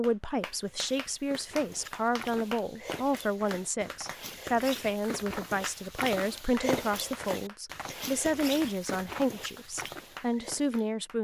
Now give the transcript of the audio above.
wood pipes with Shakespeare's face carved on the bowl, all for 1 and 6, feather fans with advice to the players printed across the folds, the 7 ages on handkerchiefs, and souvenir spoons.